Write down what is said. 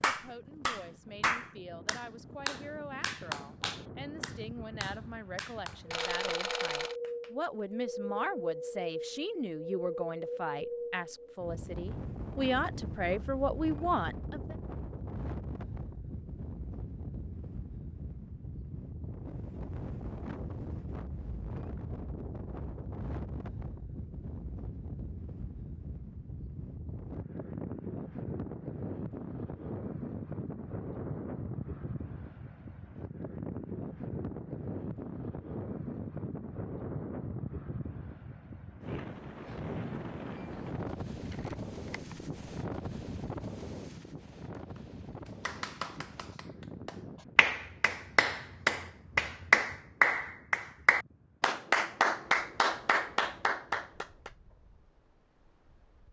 The potent voice made me feel that I was quite a hero after all, and the sting went out of my recollection of that old fight. "What would Miss Marwood say if she knew you were going to fight?" asked Felicity. "We ought to pray for what we want."